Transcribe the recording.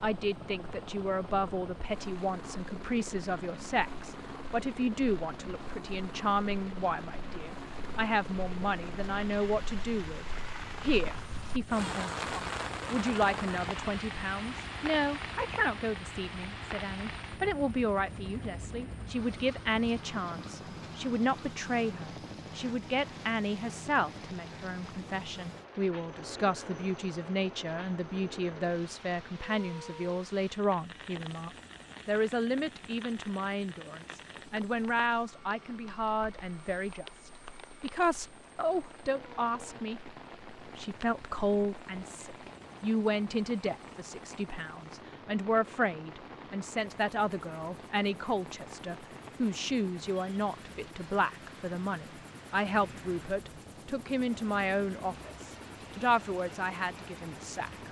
I did think that you were above all the petty wants and caprices of your sex, but if you do want to look pretty and charming, why, my dear, I have more money than I know what to do with. Here, he fumbled in his pocket. Would you like another £20? No, I cannot go this evening, said Annie, but it will be all right for you, Leslie. She would give Annie a chance. She would not betray her. She would get Annie herself to make her own confession. We will discuss the beauties of nature and the beauty of those fair companions of yours later on, he remarked. There is a limit even to my endurance, and when roused I can be hard and very just. Because, oh, don't ask me. She felt cold and sick. You went into debt for £60, and were afraid, and sent that other girl, Annie Colchester, whose shoes you are not fit to black, for the money. I helped Rupert, took him into my own office, but afterwards I had to give him the sack.